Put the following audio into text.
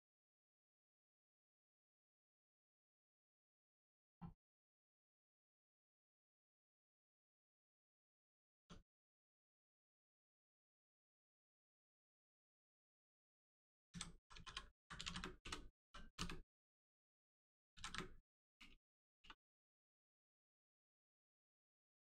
(no speech)